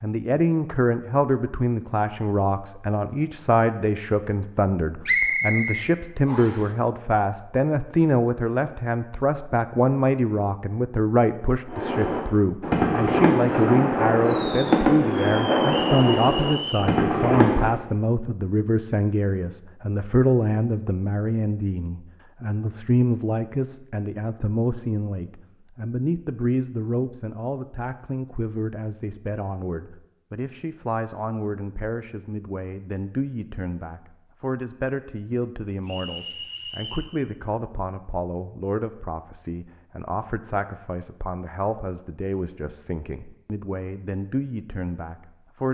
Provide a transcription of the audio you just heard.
and the eddying current held her between the clashing rocks, and on each side they shook and thundered, and the ship's timbers were held fast. Then Athena with her left hand thrust back one mighty rock, and with her right pushed the ship through, and she, like a winged arrow, sped through the air. Next, on the opposite side, they saw and passed the mouth of the river Sangarius, and the fertile land of the Mariandyni, and the stream of Lycus, and the Anthemosian lake. And beneath the breeze the ropes and all the tackling quivered as they sped onward. But if she flies onward and perishes midway, then do ye turn back, for it is better to yield to the immortals. And quickly they called upon Apollo, lord of prophecy, and offered sacrifice upon the health as the day was just sinking. Midway, then do ye turn back,